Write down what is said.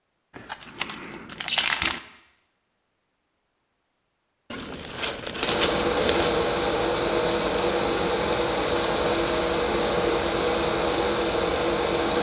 (no speech)